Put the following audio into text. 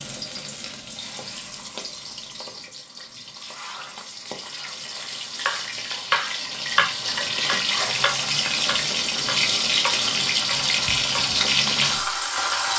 (no speech)